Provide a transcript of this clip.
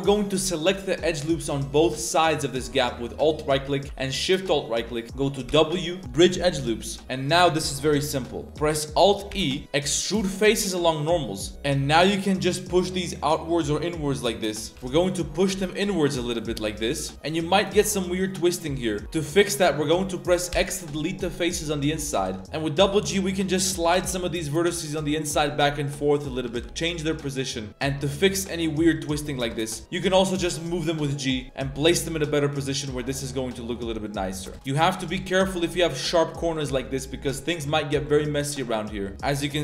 We're going to select the edge loops on both sides of this gap with Alt right click and Shift Alt right click. Go to W, bridge edge loops. And now this is very simple. Press Alt E, extrude faces along normals. And now you can just push these outwards or inwards like this. We're going to push them inwards a little bit like this. And you might get some weird twisting here. To fix that, we're going to press X to delete the faces on the inside. And with double G, we can just slide some of these vertices on the inside back and forth a little bit, change their position. And to fix any weird twisting like this, you can also just move them with G and place them in a better position where this is going to look a little bit nicer. You have to be careful if you have sharp corners like this because things might get very messy around here. As you can